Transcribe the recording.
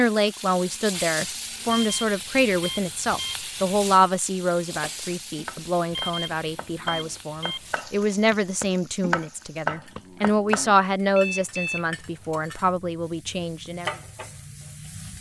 lake, while we stood there, formed a sort of crater within itself. The whole lava sea rose about 3 feet. A blowing cone about 8 feet high was formed. It was never the same 2 minutes together. And what we saw had no existence a month before and probably will be changed in every...